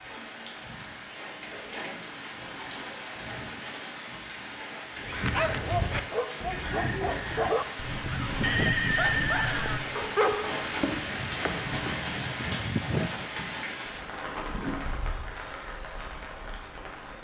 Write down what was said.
(no speech)